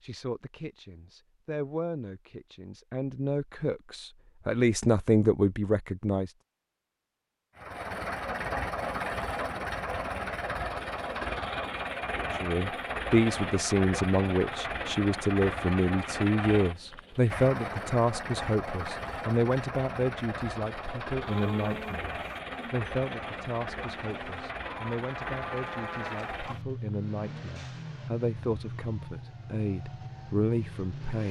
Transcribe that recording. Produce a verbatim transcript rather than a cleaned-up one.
She sought the kitchens. There were no kitchens and no cooks, at least nothing that would be recognised. These were the scenes among which she was to live for nearly two years. They felt that the task was hopeless, and they went about their duties like people in a nightmare. They felt that the task was hopeless, and they went about their duties like people in a nightmare. How they thought of comfort, aid, relief from pain.